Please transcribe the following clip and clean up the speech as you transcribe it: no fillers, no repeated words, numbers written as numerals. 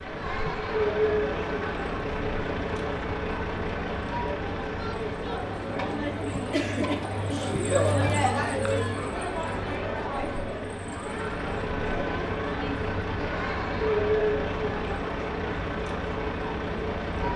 (no speech)